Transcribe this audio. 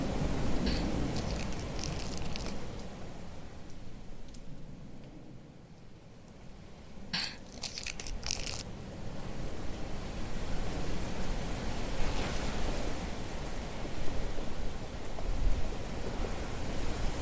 (no speech)